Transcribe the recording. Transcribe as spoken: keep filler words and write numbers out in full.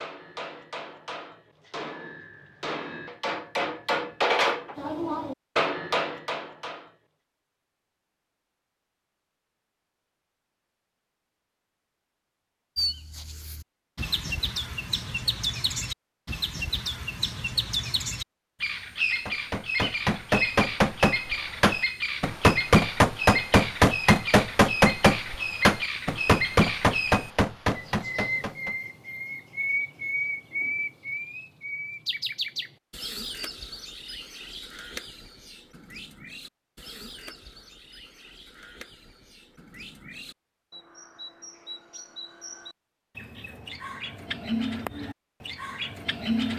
Mm-hmm.